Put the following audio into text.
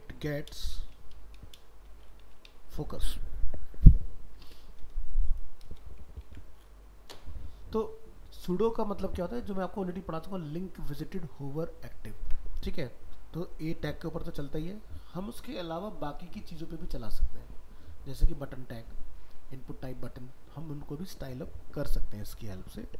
gets focus. तो sudo का मतलब क्या होता है, जो मैं आपको ऑलरेडी पढ़ा चुका हूँ, लिंक विजिटेड होवर एक्टिव, ठीक है। तो ए टैग के ऊपर तो चलता ही है, हम उसके अलावा बाकी की चीज़ों पे भी चला सकते हैं, जैसे कि button tag, input type button, हम उनको भी स्टाइल अप कर सकते हैं इसकी हेल्प से।